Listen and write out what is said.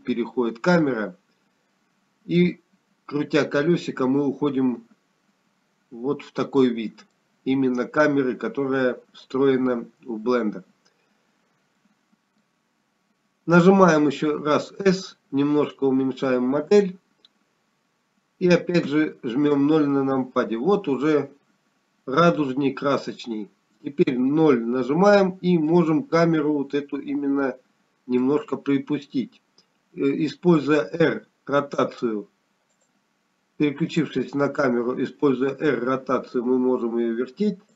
переходит камера. И крутя колесико, мы уходим вот в такой вид. Именно камеры, которая встроена в Blender. Нажимаем еще раз S, немножко уменьшаем модель. И опять же жмем 0 на нампаде. Вот уже радужней, красочней. Теперь 0 нажимаем и можем камеру вот эту именно немножко припустить. Используя R ротацию, переключившись на камеру, используя R ротацию, мы можем ее вертеть.